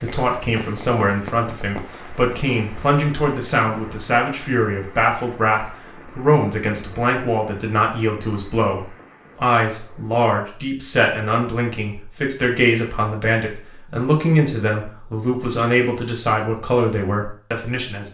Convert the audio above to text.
The taunt came from somewhere in front of him, but came plunging toward the sound with the savage fury of baffled wrath, roamed against a blank wall that did not yield to his blow. Eyes, large, deep-set, and unblinking, fixed their gaze upon the bandit, and looking into them, Leloup was unable to decide what color they were. Definition as